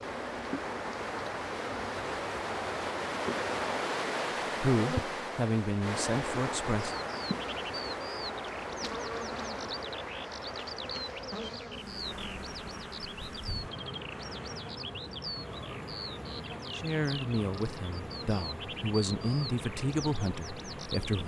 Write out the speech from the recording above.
Who, having been sent for express, shared a meal with him, Thal, who was an indefatigable hunter, after